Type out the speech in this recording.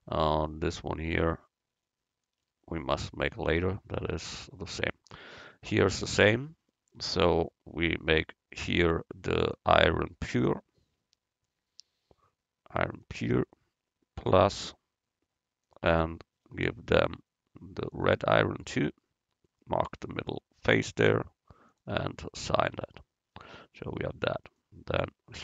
This one here we must make later. That is the same. Here's the same. So we make here the iron pure plus, and give them the red iron too. Mark the middle face there and sign that. So we have that. Then